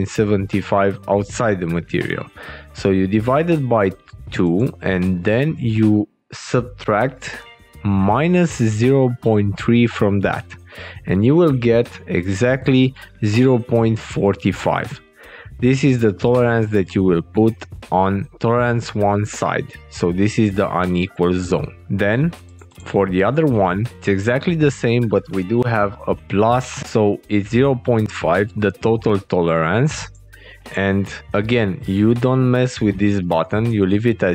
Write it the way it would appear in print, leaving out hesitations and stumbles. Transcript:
75 outside the material. So you divide it by 2 and then you subtract minus 0.3 from that, and you will get exactly 0.45. This is the tolerance that you will put on tolerance one side. So this is the unequal zone. Then for the other one, it's exactly the same, but we do have a plus, so it's 0.5, the total tolerance. And again, you don't mess with this button, you leave it as